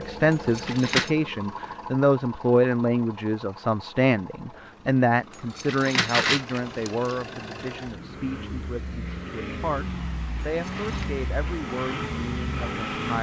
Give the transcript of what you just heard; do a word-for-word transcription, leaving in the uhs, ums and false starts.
extensive signification than those employed in languages of some standing, and that, considering how ignorant they were of the division of speech into its constituent parts, they at first gave every word the meaning of an entire